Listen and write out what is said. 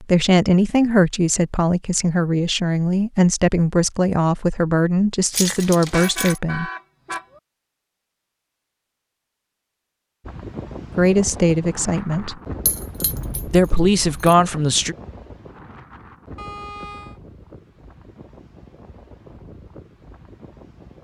"There shan't anything hurt you," said Polly, kissing her reassuringly, and stepping briskly off with her burden just as the door burst open. Greatest state of excitement. "Their police have gone from the street."